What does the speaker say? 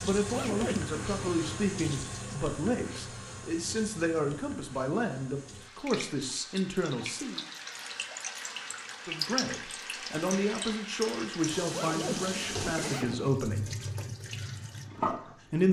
But if land relations are properly speaking but lakes, since they are encompassed by land, of course this internal sea of granite, and on the opposite shores we shall find fresh passages opening.